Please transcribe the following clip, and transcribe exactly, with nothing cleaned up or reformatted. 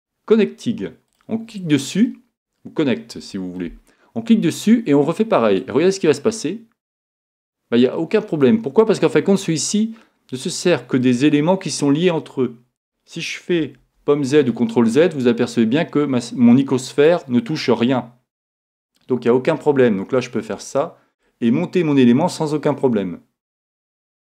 Connecting. On clique dessus, ou connect si vous voulez. On clique dessus et on refait pareil. Et regardez ce qui va se passer. Ben, il n'y a aucun problème. Pourquoi? Parce qu'en fin de compte, celui-ci ne se sert que des éléments qui sont liés entre eux. Si je fais pomme Z ou contrôle Z, vous apercevez bien que ma, mon icosphère ne touche rien. Donc il n'y a aucun problème. Donc là, je peux faire ça et monter mon élément sans aucun problème.